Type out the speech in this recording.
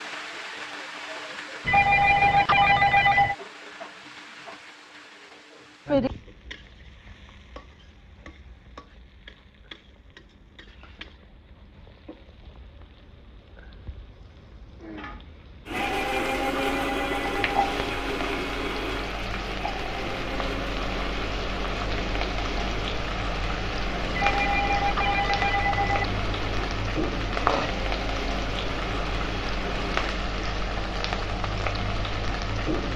(no speech)